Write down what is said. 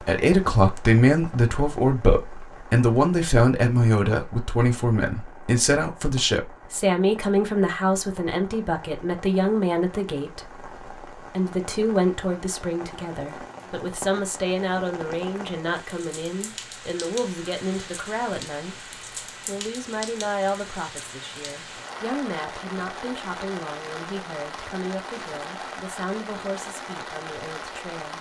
At 8 o'clock, they manned the 12-oared boat, and the one they found at Mayotta with 24 men, and set out for the ship. Sammy, coming from the house with an empty bucket, met the young man at the gate, and the two went toward the spring together. But with some staying out on the range and not coming in, and the wolves getting into the corral at night, we'll lose mighty nigh all the profits this year. Young Matt had not been chopping long when he heard, coming up the hill, the sound of a horse's feet on the old trail.